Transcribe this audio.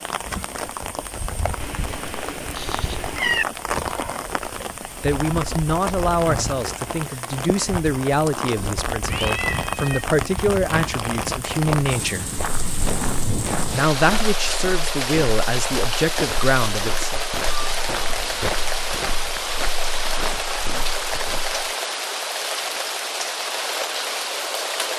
That we must not allow ourselves to think of deducing the reality of this principle from the particular attributes of human nature. Now that which serves the will as the objective ground of its